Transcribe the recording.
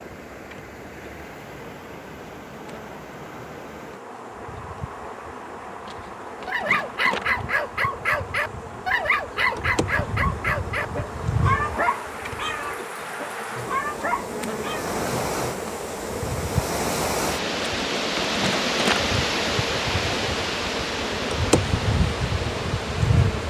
(no speech)